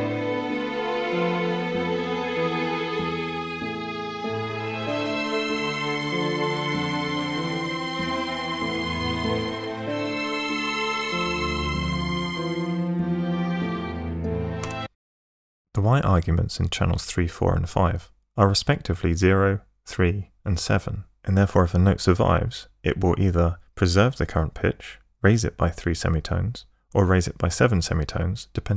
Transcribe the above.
The y arguments in channels 3, 4 and 5 are respectively 0, 3 and 7, and therefore if a note survives, it will either preserve the current pitch, raise it by 3 semitones, or raise it by 7 semitones, depending